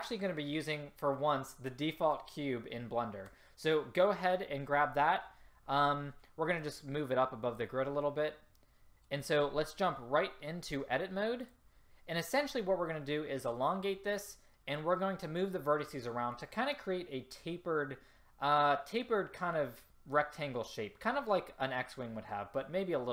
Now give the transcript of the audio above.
actually going to be using, for once, the default cube in Blender. So go ahead and grab that. We're going to just move it up above the grid a little bit. And so let's jump right into edit mode. And essentially what we're going to do is elongate this, and we're going to move the vertices around to kind of create a tapered kind of rectangle shape, kind of like an X-Wing would have, but maybe a little